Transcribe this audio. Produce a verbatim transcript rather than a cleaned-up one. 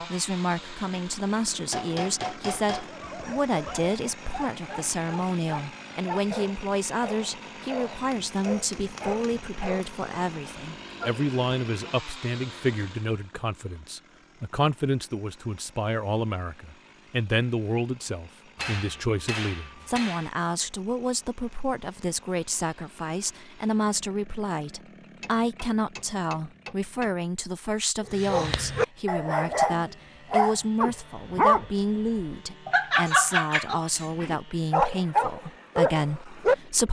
This remark coming to the master's ears, he said, "What I did is part of the ceremonial, and when he employs others, he requires them to be fully prepared for everything." Every line of his upstanding figure denoted confidence, a confidence that was to inspire all America, and then the world itself, in this choice of leader. Someone asked what was the purport of this great sacrifice, and the master replied, "I cannot tell." Referring to the first of the oaths, he remarked that it was mirthful without being lewd, and sad also without being painful. Again,